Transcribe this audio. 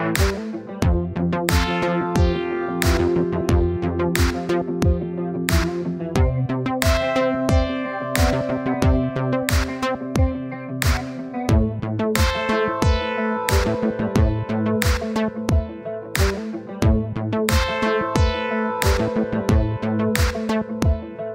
(no speech)